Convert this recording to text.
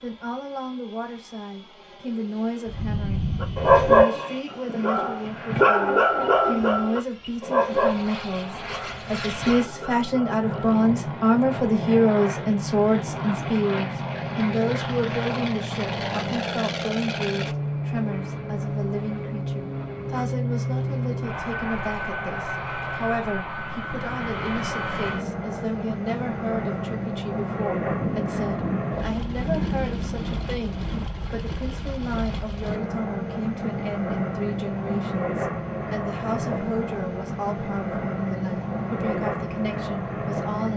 Then all along the waterside came the noise of hammering. From the street where the metal workers were came the noise of beating upon metals, as the smiths fashioned out of bronze armor for the heroes and swords and spears. And those who were building the ship often felt going through it tremors as of a living creature. Tarzan was not a little taken aback at this. However, he put on an innocent face as though he had never heard of Chokichi before, and said, "I have never heard of such a thing, but the princely line of Yoritomo came to an end in 3 generations, and the house of Hojo was all powerful in the land, who broke off the connection was all